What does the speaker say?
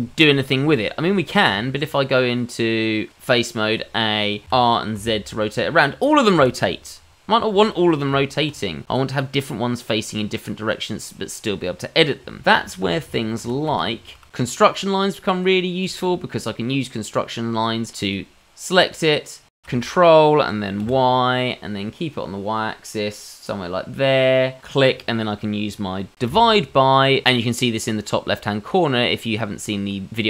do anything with it. I mean, we can, but if I go into face mode, A, R and Z to rotate around, all of them rotate. I might not want all of them rotating. I want to have different ones facing in different directions, but still be able to edit them. That's where things like construction lines become really useful, because I can use construction lines to select it, Control and then Y, and then keep it on the Y-axis somewhere like there, click, and then I can use my divide by, and you can see this in the top left hand corner if you haven't seen the video